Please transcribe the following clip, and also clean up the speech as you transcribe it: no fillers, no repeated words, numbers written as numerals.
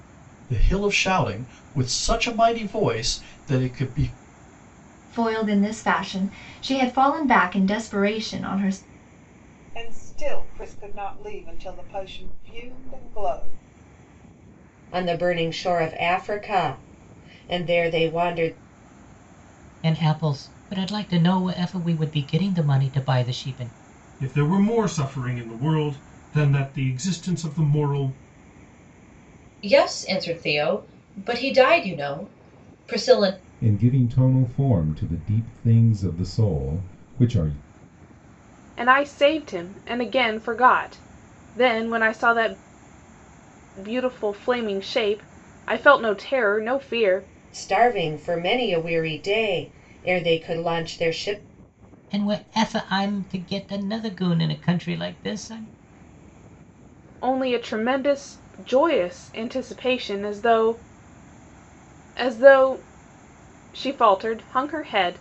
the hill of shouting, with such a mighty voice that it could be. Foiled in this fashion, she had fallen back in desperation on her. And still Chris could not leave until the potion fumed and glowed. On the burning shore of Africa, and there they wandered. And apples, but I'd like to know wherever we would be getting the money to buy the sheep in. If there were more suffering in the world than that the existence of the moral... Yes, answered Theo, but he died, you know. Priscilla... In giving tonal form to the deep things of the soul, which are... And I saved him, and again forgot. Then, when I saw that beautiful flaming shape, I felt no terror, no fear. Starving for many a weary day, ere they could launch their ship. And wherever I'm to get another goon in a country like this, I'm... Only a tremendous, joyous anticipation, as though... She faltered, hung her head,